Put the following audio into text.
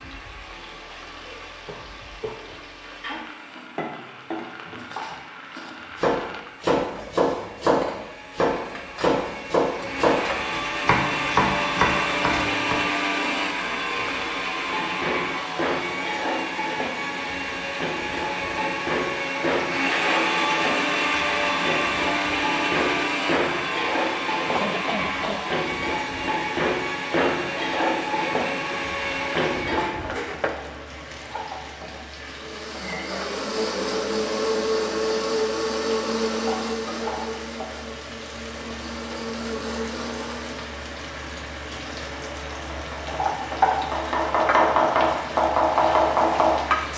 (no speech)